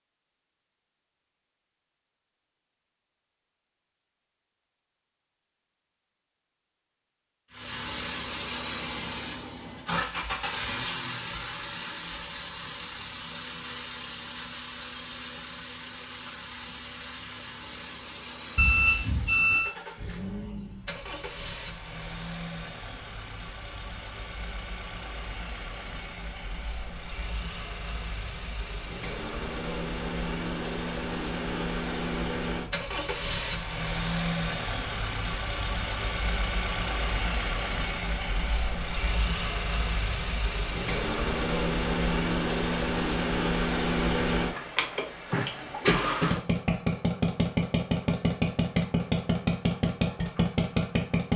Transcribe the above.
(no speech)